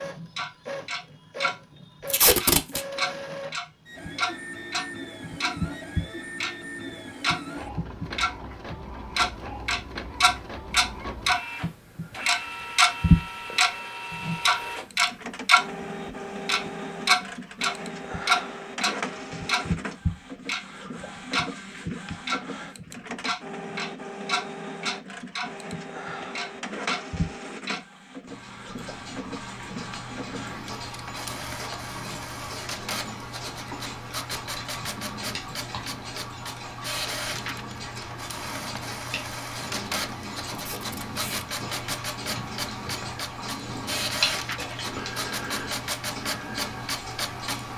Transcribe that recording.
(no speech)